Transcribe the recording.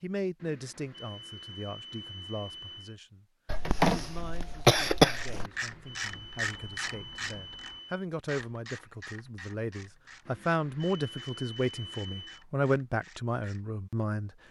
He made no distinct answer to the Archdeacon's last proposition. His mind was engaged on thinking how he could escape to bed. Having got over my difficulties with the ladies, I found more difficulties waiting for me when I went back to my own room. Mind,